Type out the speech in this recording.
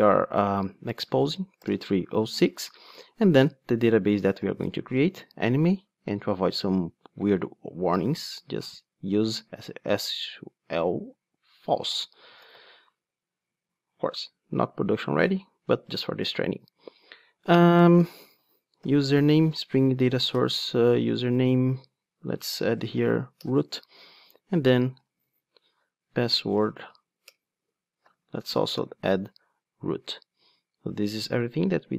are exposing 3306, and then the database that we are going to create, anime, and to avoid some weird warnings, just use SQL false. Of course, not production ready, but just for this training. Username, Spring Data Source username, let's add here root, and then password, let's also add root. So this is everything that we